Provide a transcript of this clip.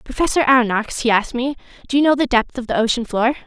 Professor Aronnax, he asked me, do you know the depth of the ocean floor?